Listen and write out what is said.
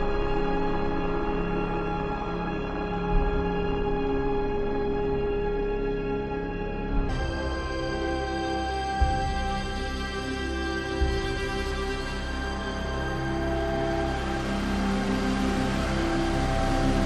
(no speech)